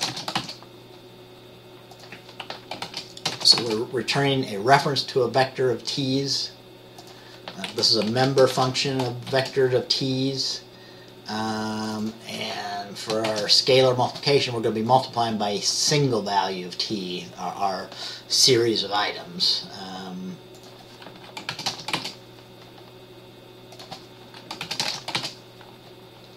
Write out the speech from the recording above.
So we're returning a reference to a vector of t's. This is a member function of vectored of t's. And for our scalar multiplication, we're going to be multiplying by a single value of t, our series of items.